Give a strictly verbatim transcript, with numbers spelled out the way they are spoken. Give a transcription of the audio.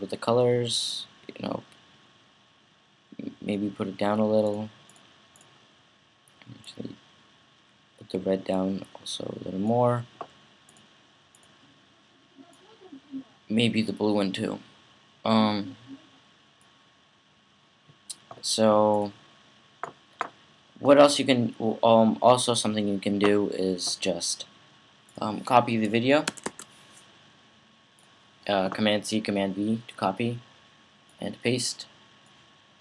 with the colors, you know, maybe put it down a little. Actually, put the red down also a little more. Maybe the blue one too. Um, so what else you can, um, also something you can do is just um, copy the video. Uh, Command C, Command V to copy and paste.